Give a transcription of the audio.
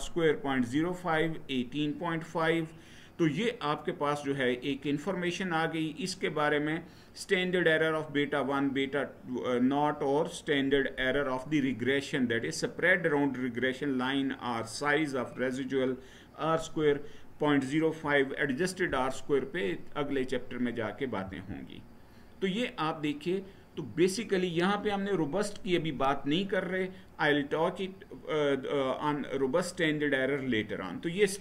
Square 0.05 18.5। तो ये आपके पास जो है एक इंफॉर्मेशन आ गई इसके बारे में, standard error of beta 1, beta not और standard error of the regression that is spread around regression line are size of residual are square 0.05 adjusted are square पे अगले चैप्टर में जाके बातें होंगी। तो ये आप देखिए, तो बेसिकली यहाँ पे हमने रोबस्ट की अभी बात नहीं कर रहे, I will talk it on robust standard error later on. तो ये